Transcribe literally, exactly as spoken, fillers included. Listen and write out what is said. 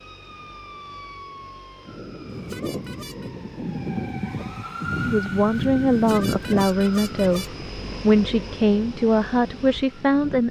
She was wandering along a flowery meadow when she came to a hut where she found an